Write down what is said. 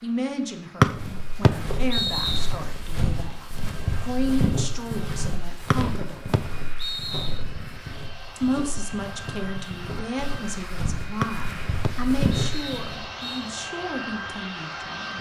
Imagine her when her hair back started to move out, green streaks in that pompadour. Most as much cared to me then as he was alive. I made sure he came after me.